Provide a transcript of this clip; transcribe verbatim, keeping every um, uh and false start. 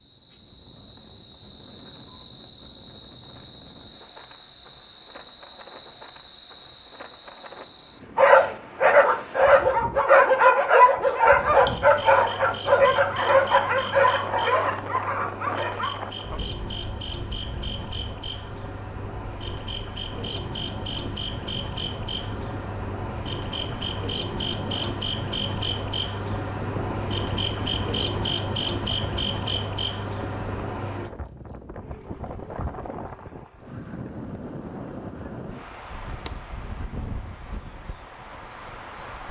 (no speech)